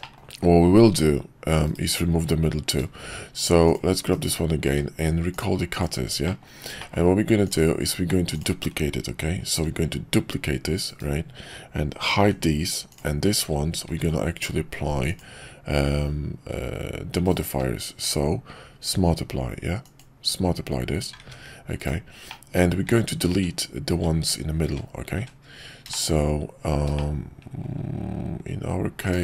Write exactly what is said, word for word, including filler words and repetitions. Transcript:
what we will do um, is remove the middle two. So let's grab this one again and recall the cutters, yeah? And what we're going to do is we're going to duplicate it, okay? So we're going to duplicate this, right? And hide these, and this ones we're going to actually apply um, uh, the modifiers. So smart apply, yeah? Smart apply this, okay? And we're going to delete the ones in the middle, okay? So um, in our case,